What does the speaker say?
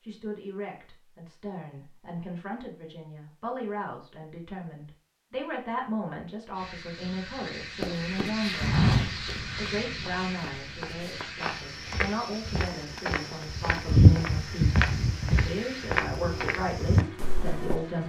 She stood erect and stern and confronted Virginia, fully roused and determined. They were at that moment just opposite Amy Poehler, sitting in a armchair. Her great brown eyes were very expressive, and not altogether free from sparkles in her feet. "It is, if I worked it rightly," said the old gentleman.